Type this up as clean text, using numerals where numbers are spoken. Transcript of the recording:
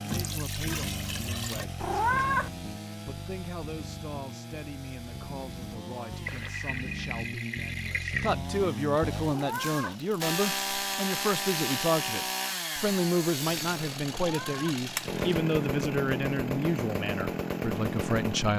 torpedo but think how those stars steady me in the cause of the right against some that shall be nameless. Top 2 of your article in that journal. Do you remember? On your first visit we talked of it. Friendly movers might not have been quite at their ease, even though the visitor had entered in the usual manner. Like a frightened child.